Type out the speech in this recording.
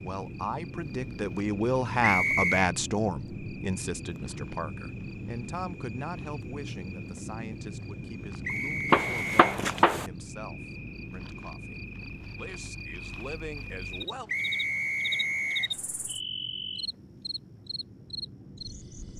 Well, I predict that we will have a bad storm, insisted Mr. Parker. And Tom could not help wishing that the scientist would keep his gloomy forebodings to himself. Ripped coffee. This is living as well.